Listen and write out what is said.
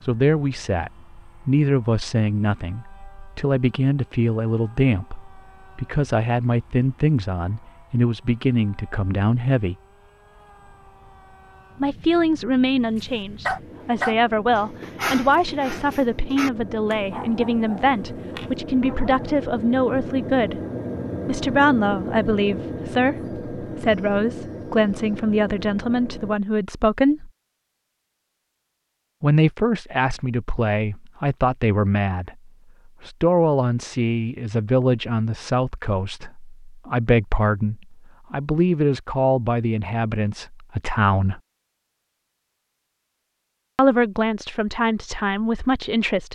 So there we sat, neither of us saying nothing, till I began to feel a little damp, because I had my thin things on, and it was beginning to come down heavy. My feelings remain unchanged, as they ever will, and why should I suffer the pain of a delay in giving them vent, which can be productive of no earthly good? Mr. Brownlow, I believe, sir, said Rose, glancing from the other gentleman to the one who had spoken. When they first asked me to play, I thought they were mad. Storwell-on-Sea is a village on the south coast. I beg pardon. I believe it is called by the inhabitants a town. Oliver glanced from time to time with much interest